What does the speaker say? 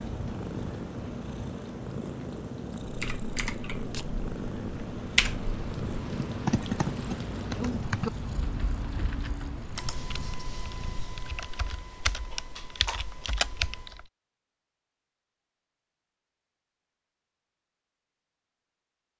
(no speech)